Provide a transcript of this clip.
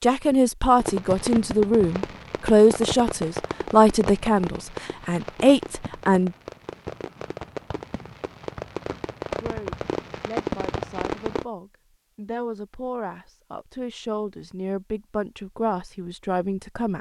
Jack and his party got into the room, closed the shutters, lighted the candles, and ate and rode, led by the side of a bog. There was a poor ass up to his shoulders near a big bunch of grass he was driving to come at.